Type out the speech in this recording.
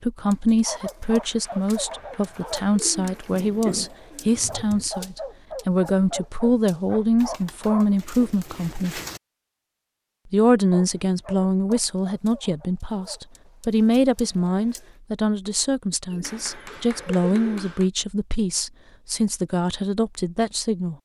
Two companies had purchased most of the town site where he was, his town site, and were going to pool their holdings and form an improvement company. The ordinance against blowing a whistle had not yet been passed, but he made up his mind that under the circumstances, Jack's blowing was a breach of the peace, since the guard had adopted that signal.